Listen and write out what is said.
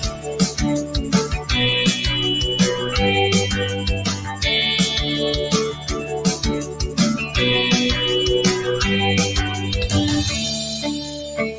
(no speech)